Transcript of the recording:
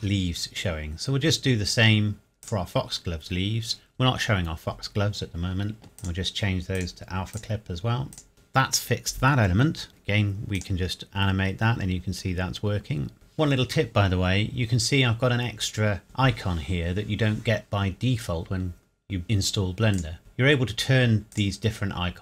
leaves showing. So we'll just do the same for our foxgloves leaves. We're not showing our foxgloves at the moment. We'll just change those to alpha clip as well. That's fixed that element. Again, we can just animate that and you can see that's working. One little tip, by the way, you can see I've got an extra icon here that you don't get by default when you install Blender. You're able to turn these different icons